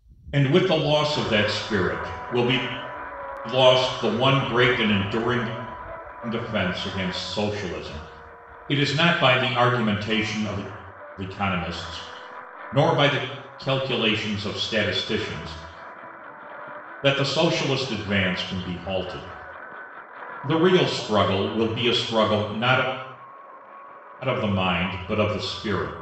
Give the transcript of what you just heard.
And with the loss of that spirit will be lost the one great and enduring defense against socialism. It is not by the argumentation of economists, nor by the calculations of statisticians, that the socialist advance can be halted. The real struggle will be a struggle not of the mind, but of the spirit.